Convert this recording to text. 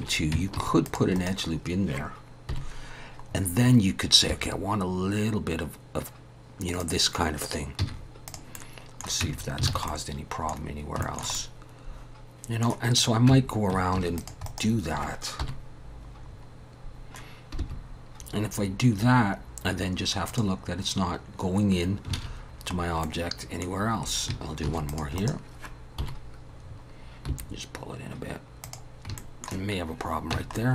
2, you could put an edge loop in there. And then you could say, okay, I want a little bit of you know, this kind of thing. Let's see if that's caused any problem anywhere else. You know, and so I might go around and do that. And if I do that, I then just have to look that it's not going in to my object anywhere else. I'll do one more here. Just pull it in a bit. You may have a problem right there.